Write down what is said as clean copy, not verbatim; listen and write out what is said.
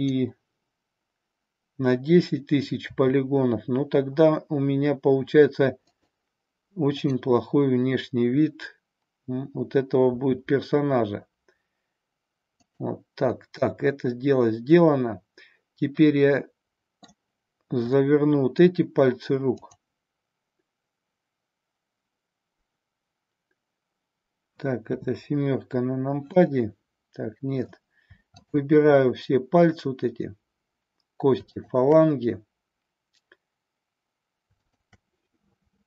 и на 10 тысяч полигонов, ну тогда у меня получается очень плохой внешний вид вот этого будет персонажа. Вот так, это дело сделано. Теперь я заверну вот эти пальцы рук. Так, это семерка на нампаде. Так, нет. Выбираю все пальцы, вот эти кости, фаланги.